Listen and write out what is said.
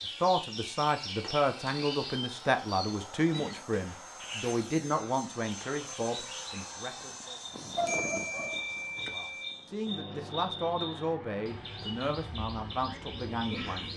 The thought of the sight of the pair tangled up in the step ladder was too much for him, though he did not want to encourage Bob in his reckless. Seeing that this last order was obeyed, the nervous man advanced up the gangplank.